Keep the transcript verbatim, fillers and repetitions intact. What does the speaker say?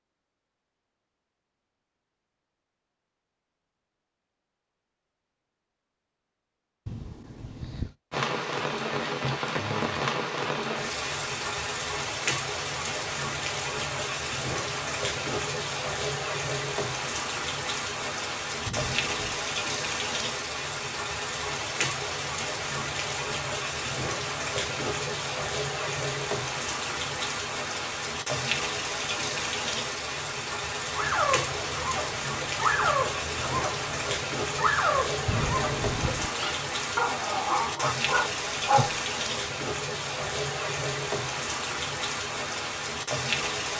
(no speech)